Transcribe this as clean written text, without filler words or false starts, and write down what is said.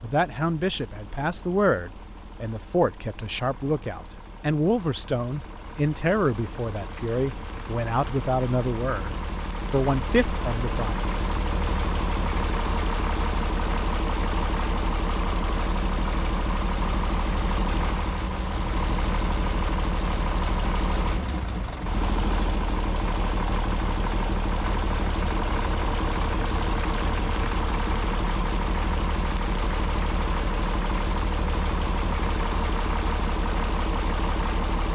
That Hound Bishop had passed the word, and the fort kept a sharp lookout. And Wolverstone, in terror before that fury, went out without another word, for 1/5 of the province.